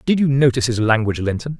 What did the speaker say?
Did you notice his language, Linton?